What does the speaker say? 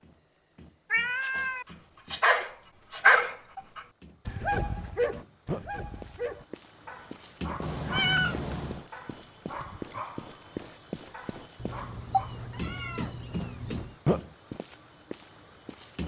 (no speech)